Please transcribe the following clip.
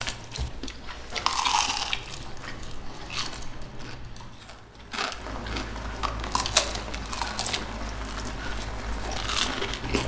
(no speech)